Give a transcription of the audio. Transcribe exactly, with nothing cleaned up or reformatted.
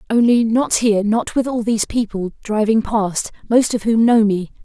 Only not here, not with all these people driving past, most of whom know me.